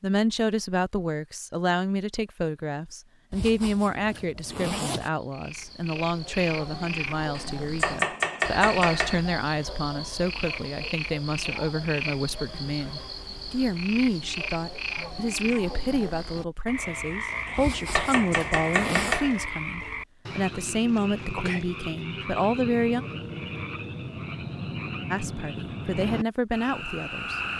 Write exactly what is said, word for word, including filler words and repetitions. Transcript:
The men showed us about the works, allowing me to take photographs, and gave me a more accurate description of the outlaws and the long trail of a hundred miles to Eureka. The outlaws turned their eyes upon us so quickly I think they must have overheard my whispered command. Dear me, she thought. It is really a pity about the little princesses. Hold your tongue, little baller, and the queen's coming. And at the same moment the queen bee came, but all the very young last party, for they had never been out with the others.